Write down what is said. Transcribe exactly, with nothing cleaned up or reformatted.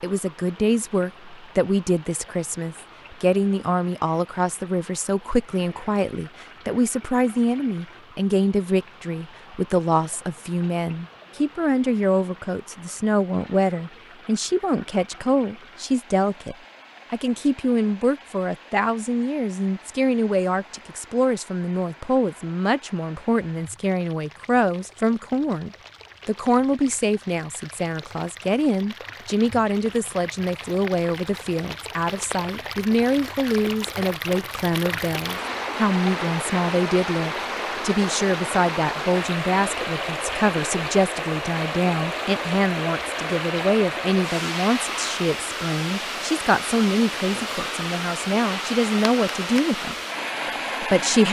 It was a good day's work that we did this Christmas, getting the army all across the river so quickly and quietly that we surprised the enemy and gained a victory with the loss of few men. Keep her under your overcoat so the snow won't wet her, and she won't catch cold. She's delicate. I can keep you in work for a thousand years, and scaring away Arctic explorers from the North Pole is much more important than scaring away crows from corn. The corn will be safe now, said Santa Claus. Get in. Jimmy got into the sledge and they flew away over the fields, out of sight, with merry halloos and a great clamor of bells. How meager and small they did look. To be sure, beside that bulging basket with its cover suggestively tied down, Aunt Hannah wants to give it away if anybody wants it, she explained. She's got so many crazy quilts in the house now, she doesn't know what to do with them. But she